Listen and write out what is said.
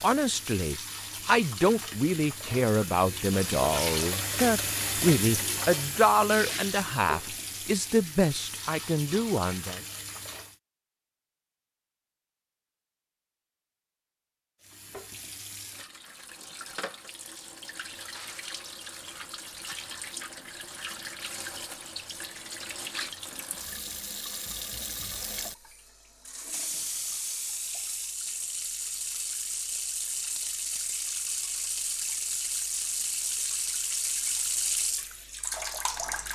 Honestly, I don't really care about them at all. Really, $1.50 is the best I can do on that.